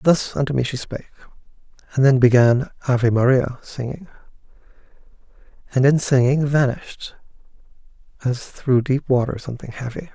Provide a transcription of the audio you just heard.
Thus unto me she spake, and then began Ave Maria singing, and in singing vanished, as through deep water something heavy.